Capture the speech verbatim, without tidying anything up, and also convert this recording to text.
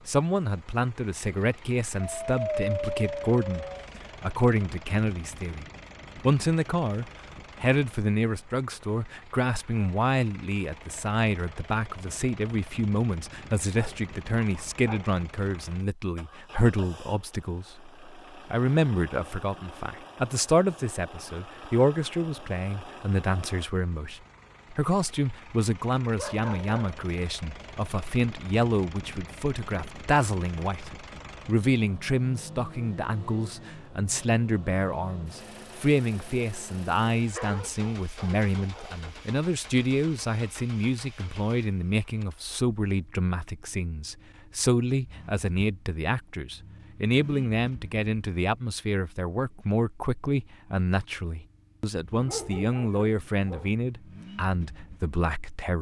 Someone had planted a cigarette case and stubbed to implicate Gordon, according to Kennedy's theory. Once in the car, headed for the nearest drugstore, grasping wildly at the side or at the back of the seat every few moments as the district attorney skidded round curves and literally hurdled obstacles, I remembered a forgotten fact. At the start of this episode, the orchestra was playing and the dancers were in motion. Her costume was a glamorous Yama Yama creation of a faint yellow which would photograph dazzling white, revealing trim stockinged ankles and slender bare arms, framing face and eyes dancing with merriment. And in other studios I had seen music employed in the making of soberly dramatic scenes, solely as an aid to the actors, enabling them to get into the atmosphere of their work more quickly and naturally. It was at once the young lawyer friend of Enid and the Black Terror.